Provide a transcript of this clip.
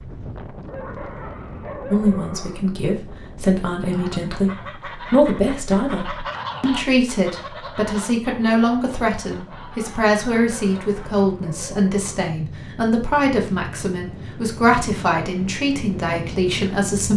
Only ones we can give, said Aunt Emmy gently. Nor the best either. Entreated, but as he could no longer threaten, his prayers were received with coldness and disdain, and the pride of Maximin was gratified in treating Diocletian as a